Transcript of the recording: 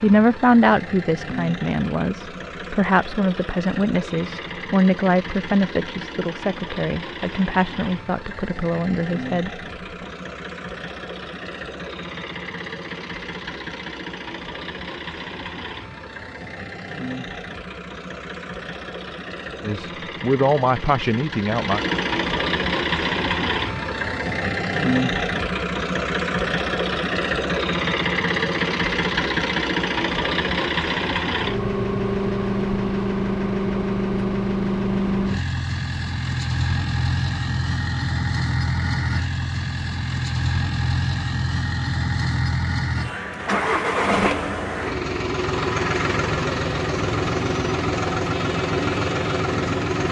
We never found out who this kind man was. Perhaps one of the peasant witnesses, or Nikolai Parfenovich's little secretary, had compassionately thought to put a pillow under his head. With all my passion eating out my...